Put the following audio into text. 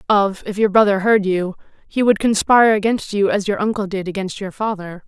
of, if your brother heard you, he would conspire against you as your uncle did against your father.